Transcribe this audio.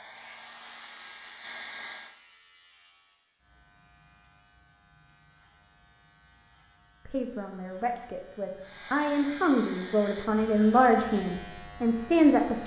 Paper on their wet gets with "I am hungry" wrote upon it in large hand, and stands at the